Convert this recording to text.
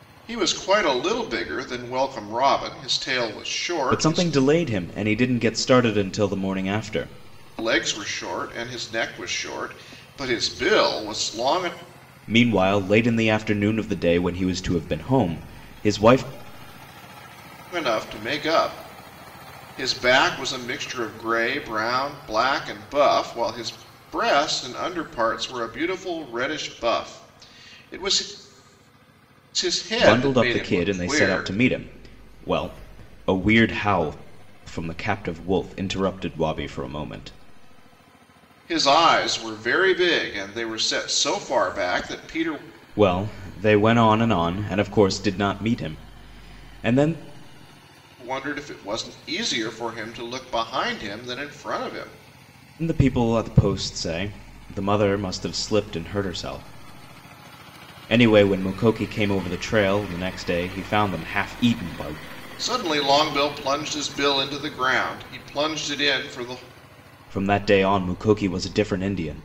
He was quite a little bigger than Welcome Robin. His tail was short. But something delayed him, and he didn't get started until the morning after. His legs were short, and his neck was short, but his bill was long. Meanwhile, late in the afternoon of the day when he was to have been home, his wife enough to make up. His back was a mixture of gray, brown, black, and buff, while his breasts and underparts were a beautiful reddish buff. It was his head bundled up the kid, and they set out to meet him. Well, a weird howl from the captive wolf interrupted Wabi for a moment. His eyes were very big, and they were set so far back that Peter... Well, they went on, and of course did not meet him. And then wondered if it wasn't easier for him to look behind him than in front of him. And the people at the post say the mother must have slipped and hurt herself. Anyway, when Mukoki came over the trail the next day, he found them half-eaten by... Suddenly, Longbill plunged his bill into the ground. He plunged it in for the... From that day on, Mukoki was a different Indian.